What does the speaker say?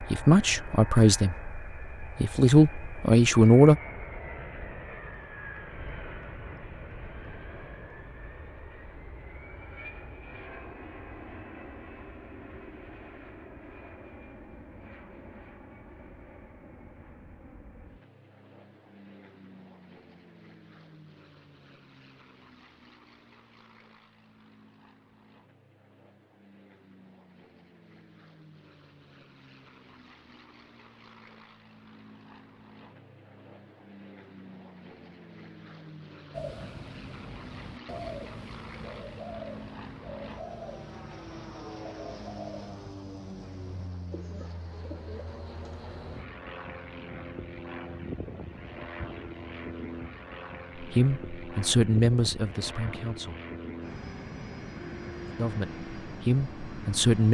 If much, I praise them. If little, I issue an order. Him and certain members of the Supreme Council. Government. Him and certain